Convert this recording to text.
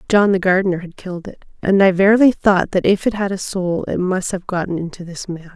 John the gardener had killed it, and I verily thought that if it had a soul, it must have gotten into this man.